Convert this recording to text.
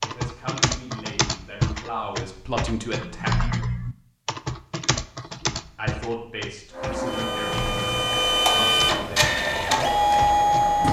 There's coming ladies, their flowers plotting to attack. I thought best considering their